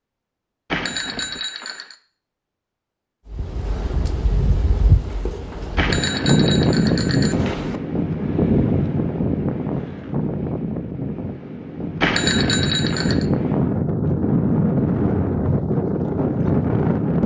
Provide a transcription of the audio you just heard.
(no speech)